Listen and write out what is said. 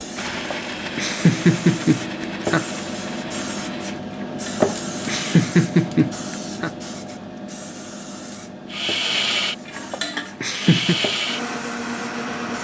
(no speech)